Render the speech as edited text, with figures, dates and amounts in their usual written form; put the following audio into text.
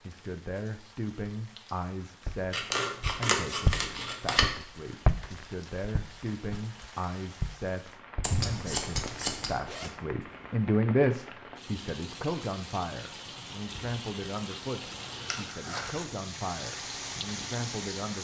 He stood there, stooping, eyes set, and vacantly fast asleep. He stood there, stooping, eyes set, and vacant, fast asleep. In doing this, he set his coat on fire, and he trampled it underfoot. He set his coat on fire, and he trampled it underfoot.